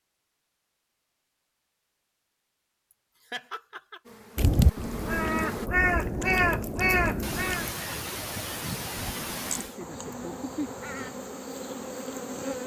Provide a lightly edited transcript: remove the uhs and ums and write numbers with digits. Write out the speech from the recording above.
(no speech)